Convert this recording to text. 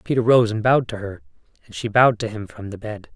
Peter rose and bowed to her, and she bowed to him from the bed.